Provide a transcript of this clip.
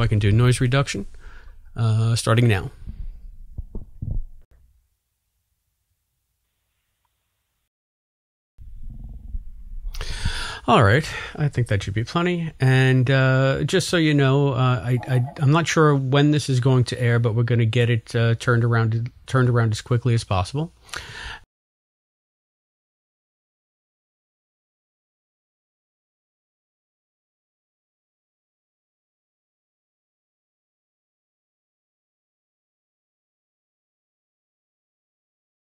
I can do noise reduction starting now. All right, I think that should be plenty. And just so you know, I'm not sure when this is going to air, but we're going to get it turned around as quickly as possible.